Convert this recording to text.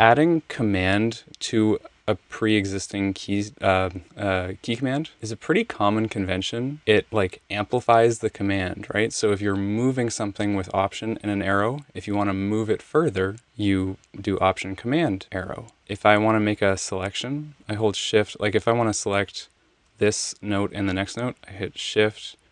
Adding command to a pre-existing key command is a pretty common convention. It like amplifies the command, right? So if you're moving something with option and an arrow, if you want to move it further, you do option command arrow. If I want to make a selection, I hold shift. Like if I want to select this note and the next note, I hit shift